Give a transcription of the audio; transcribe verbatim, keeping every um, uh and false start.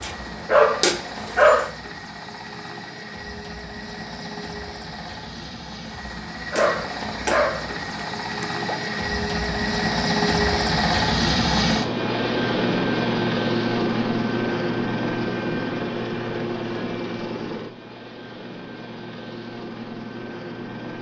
(no speech)